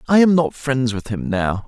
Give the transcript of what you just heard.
I am not friends with him now.